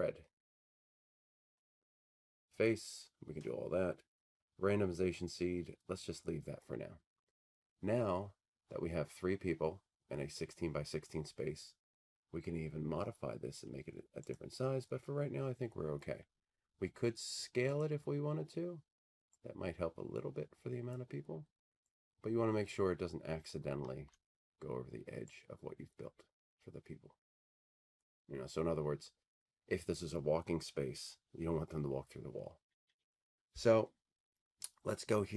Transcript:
red. Face, we can do all that. Randomization seed, let's just leave that for now. Now that we have 3 people and a 16 by 16 space, we can even modify this and make it a different size, but for right now I think we're okay. We could scale it if we wanted to. That might help a little bit for the amount of people, but you want to make sure it doesn't accidentally go over the edge of what you've built for the people. You know, so in other words, if this is a walking space, you don't want them to walk through the wall. So let's go here.